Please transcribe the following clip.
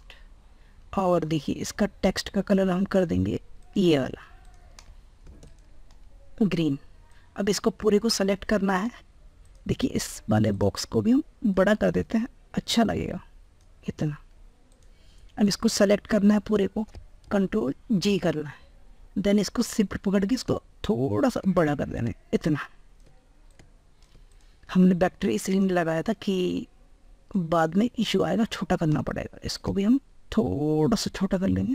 और देखिए इसका टेक्स्ट का कलर हम कर देंगे ये वाला ग्रीन। अब इसको पूरे को सेलेक्ट करना है। देखिए इस वाले बॉक्स को भी हम बड़ा कर देते हैं, अच्छा लगेगा इतना। अब इसको सेलेक्ट करना है पूरे को, कंट्रोल जी करना है, देन इसको शिफ्ट पकड़ के इसको थोड़ा सा बड़ा कर देना है इतना। हमने वेक्टर इसलिए लगाया था कि बाद में इशू आएगा, छोटा करना पड़ेगा। इसको भी हम थोड़ा सा छोटा कर लेंगे।